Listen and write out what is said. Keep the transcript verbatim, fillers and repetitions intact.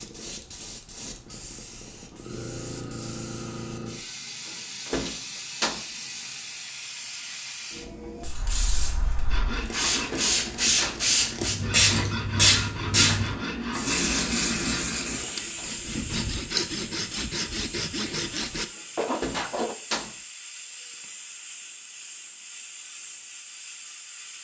(no speech)